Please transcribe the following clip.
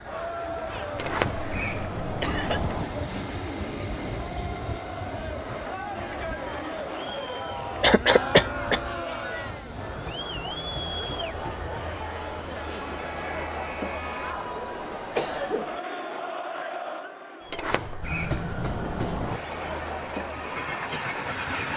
(no speech)